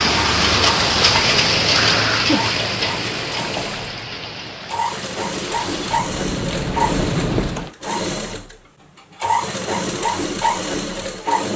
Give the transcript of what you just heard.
(no speech)